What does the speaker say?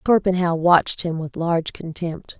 Torpenhow watched him with large contempt.